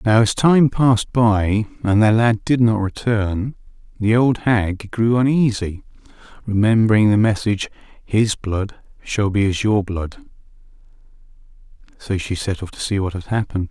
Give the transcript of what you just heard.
Now as time passed by, and their lad did not return, the old hag grew uneasy, remembering the message, "His blood shall be as your blood." So she set off to see what had happened.